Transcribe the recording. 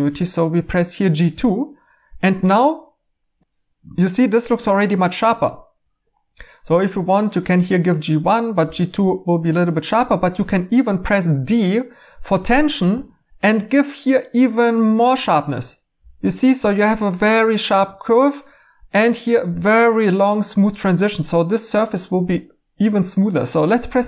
So we press here G2, and now you see this looks already much sharper. So if you want, you can here give G1, but G2 will be a little bit sharper, but you can even press D for tension and give here even more sharpness. You see, so you have a very sharp curve and here very long smooth transition. So this surface will be even smoother. So let's press